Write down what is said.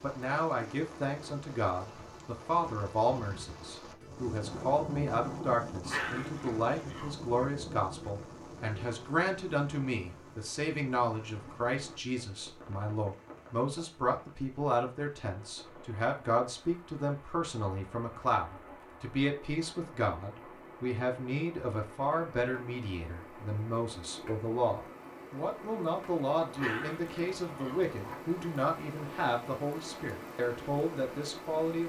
But now I give thanks unto God, the Father of all mercies, who has called me out of darkness into the light of his glorious gospel, and has granted unto me the saving knowledge of Christ Jesus, my Lord. Moses brought the people out of their tents to have God speak to them personally from a cloud. To be at peace with God, we have need of a far better mediator than Moses or the law. What will not the law do in the case of the wicked who do not even have the Holy Spirit? They are told that this quality